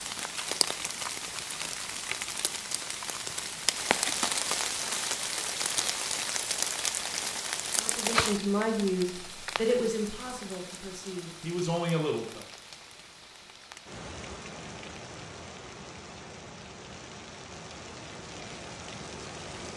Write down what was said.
To my view, that it was impossible to proceed. He was only a little tough.